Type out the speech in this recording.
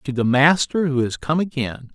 to the Master who has come again